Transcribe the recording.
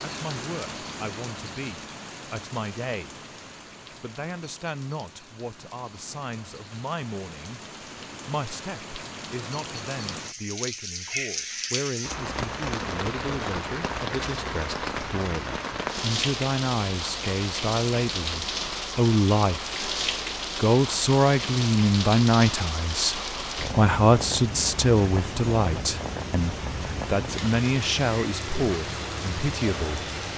At my work I want to be, at my day. But they understand not what are the signs of my morning. My step is not for them the awakening call. Wherein is concluded the notable adventure of the distressed dwarf. Into thine eyes gaze dilatedly, O life. Gold saw I gleam in thy night eyes. My heart stood still with delight, and that many a shell is poor and pitiable,